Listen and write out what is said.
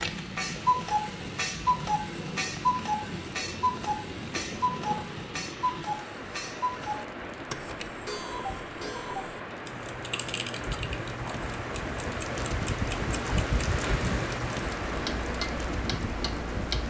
(no speech)